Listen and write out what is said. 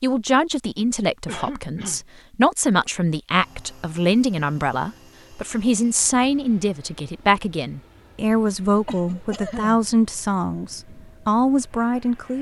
You will judge of the intellect of Hopkins, not so much from the act of lending an umbrella, but from his insane endeavour to get it back again. Air was vocal with 1,000 songs. All was bright and clear.